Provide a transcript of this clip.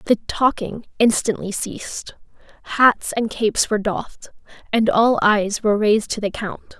The talking instantly ceased. Hats and capes were doffed, and all eyes were raised to the Count.